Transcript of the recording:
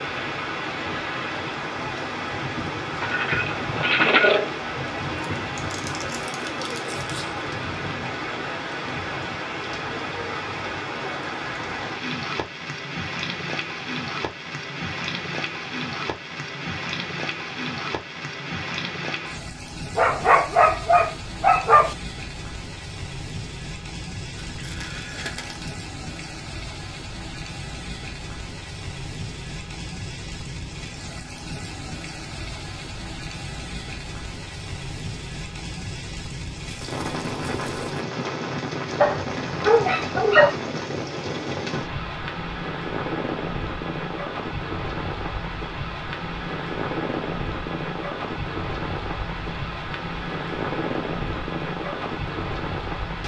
(no speech)